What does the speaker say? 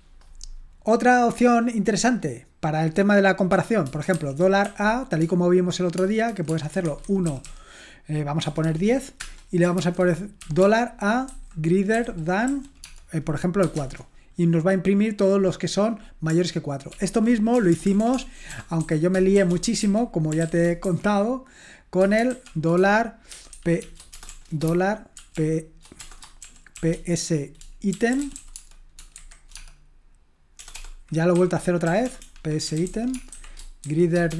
Otra opción interesante para el tema de la comparación, por ejemplo, dólar A, tal y como vimos el otro día, que puedes hacerlo 1, vamos a poner 10, y le vamos a poner dólar A greater than, por ejemplo, el 4. Y nos va a imprimir todos los que son mayores que 4. Esto mismo lo hicimos, aunque yo me lié muchísimo, como ya te he contado, con el dólar PS item. Ya lo he vuelto a hacer otra vez. PS item greater